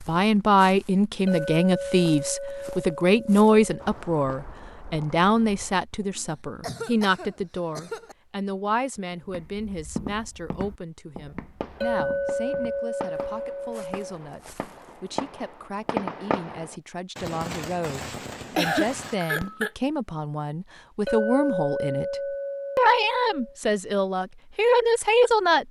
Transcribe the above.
By and by, in came the gang of thieves, with a great noise and uproar, and down they sat to their supper. He knocked at the door, and the wise man who had been his master opened to him. Now, St. Nicholas had a pocket full of hazelnuts, which he kept cracking and eating as he trudged along the road. And just then he came upon one with a wormhole in it. "Here I am," says Ill Luck, "here in this hazelnut.